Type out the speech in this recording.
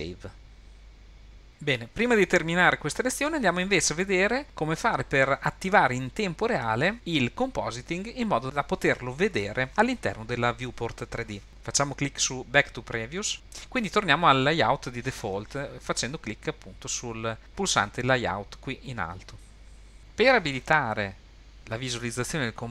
save. Bene, prima di terminare questa lezione andiamo invece a vedere come fare per attivare in tempo reale il compositing in modo da poterlo vedere all'interno della viewport 3D. Facciamo clic su Back to Previous, quindi torniamo al layout di default facendo clic appunto sul pulsante layout qui in alto. Per abilitare la visualizzazione del